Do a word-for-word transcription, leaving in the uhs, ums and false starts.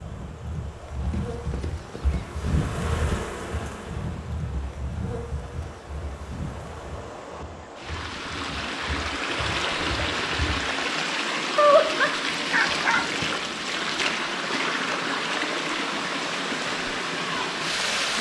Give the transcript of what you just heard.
(no speech)